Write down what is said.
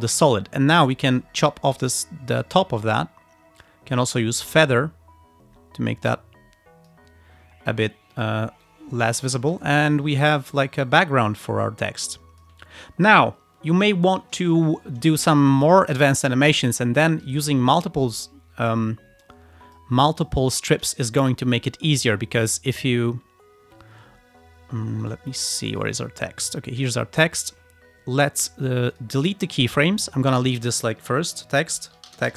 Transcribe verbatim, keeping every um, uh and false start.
the solid. And now we can chop off this the top of that. Can also use feather to make that a bit uh, less visible. And we have like a background for our text. Now, you may want to do some more advanced animations, and then using multiples, um, multiple strips is going to make it easier, because if you... Um, let me see, where is our text? Okay, here's our text. Let's uh, delete the keyframes. I'm gonna leave this like first, text, text,